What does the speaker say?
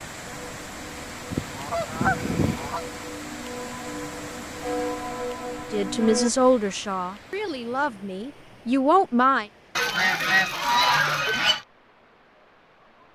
Did to Mrs. Oldershaw. Really love me. You won't mind.